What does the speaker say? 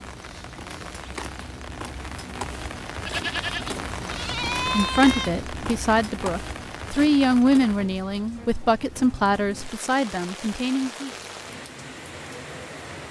In front of it, beside the brook, 3 young women were kneeling, with buckets and platters beside them containing heat.